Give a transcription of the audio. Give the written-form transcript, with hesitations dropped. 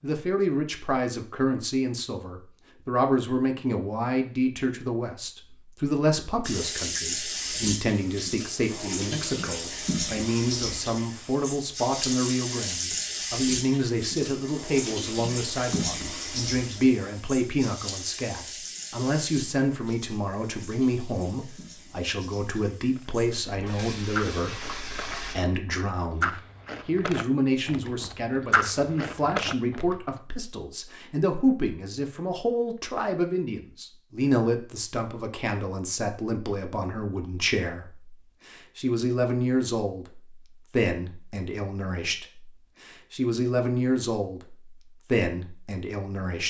With a fairly rich prize of currency and silver, the robbers were making a wide detour to the west, through the less populous country, intending to seek safety in Mexico by means of some fordable spot on the Rio Grande. Of evenings they sit at little tables along the sidewalk and drink beer and play pinochle and scat. Unless you send for me tomorrow to bring me home, I shall go to a deep place I know in the river and drown. Here his ruminations were scattered by the sudden flash and report of pistols, and a whooping as if from a whole tribe of Indians. Lena lit the stump of a candle and sat limply upon her wooden chair. She was 11 years old, thin and ill-nourished. She was 11 years old, thin and ill-nourished.